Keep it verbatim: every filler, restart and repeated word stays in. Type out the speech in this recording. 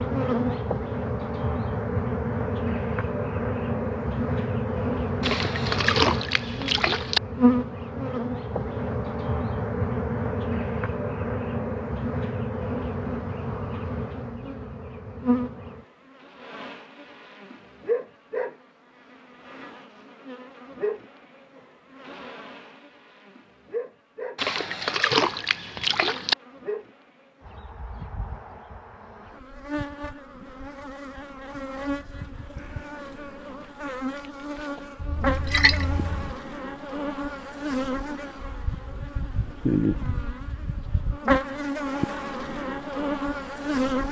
Really.